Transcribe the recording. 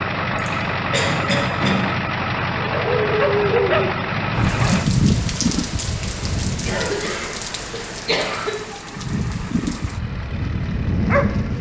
(no speech)